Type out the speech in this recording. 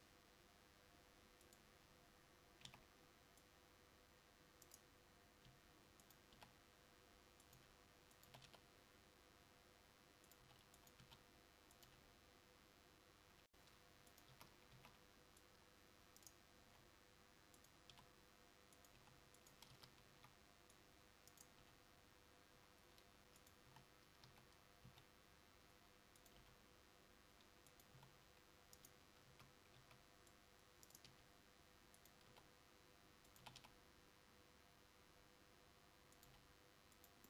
(no speech)